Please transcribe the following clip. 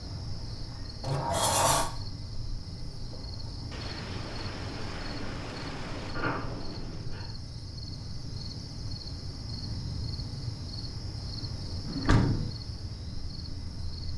(no speech)